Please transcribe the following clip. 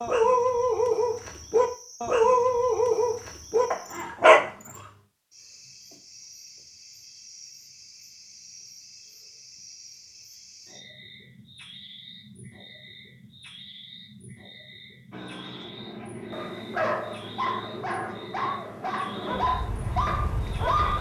(no speech)